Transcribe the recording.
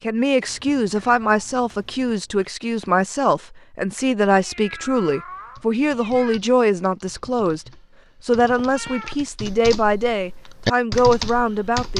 Can me excuse if I myself accuse to excuse myself, and see that I speak truly? For here the holy joy is not disclosed, so that unless we piece thee day by day, time goeth round about thee.